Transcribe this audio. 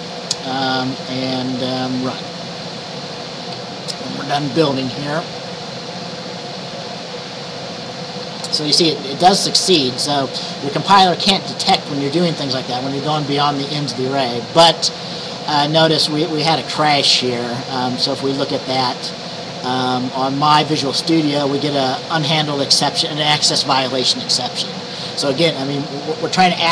and run. And we're done building here. So you see, it does succeed. So your compiler can't detect when you're doing things like that, when you're going beyond the ends of the array. But notice we had a crash here. So if we look at that, on my Visual Studio, we get an unhandled exception, an access violation exception. So again, I mean, we're trying to